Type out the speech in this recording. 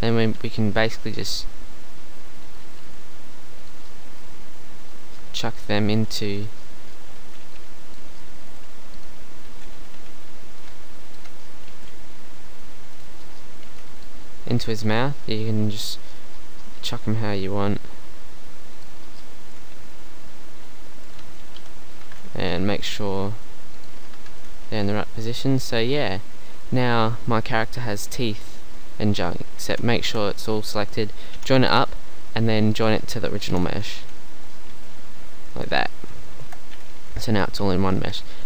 and we can basically just chuck them into his mouth. You can just chuck them how you want, and make sure they're in the right position. So yeah, now my character has teeth and junk, except make sure it's all selected, join it up, and then join it to the original mesh like that. So now it's all in one mesh.